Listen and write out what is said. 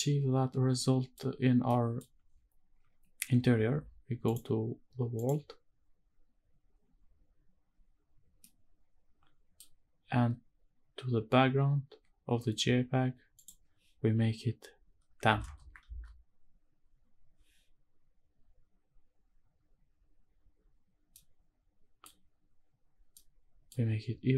achieve that result in our interior, we go to the world and to the background of the JPEG, we make it 10. We make it even.